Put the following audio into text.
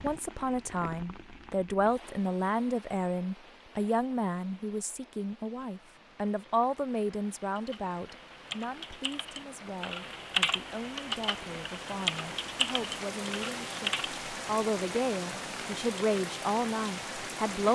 Once upon a time, there dwelt in the land of Erin a young man who was seeking a wife, and of all the maidens round about, none pleased him as well as the only daughter of the farmer who hoped was in needing a ship, although the gale, which had raged all night, had blown